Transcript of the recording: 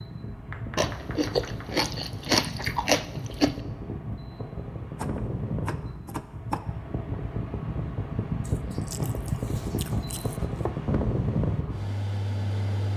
(no speech)